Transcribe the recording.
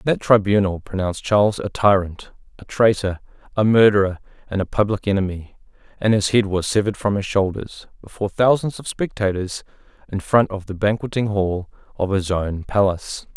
That tribunal pronounced Charles a tyrant, a traitor, a murderer, and a public enemy, and his head was severed from his shoulders before thousands of spectators in front of the banqueting hall of his own palace.